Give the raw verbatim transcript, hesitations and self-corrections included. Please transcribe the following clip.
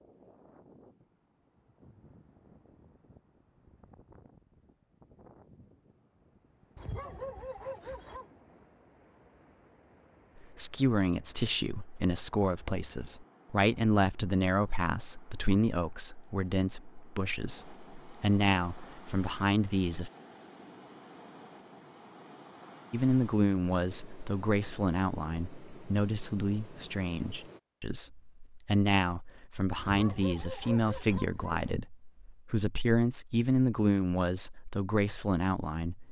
skewering its tissue in a score of places. Right and left of the narrow pass between the oaks were dense bushes, and now, from behind these, even in the gloom, was, though graceful in outline, noticeably strange. And now, from behind these, a female figure glided, whose appearance, even in the gloom, was, though graceful in outline,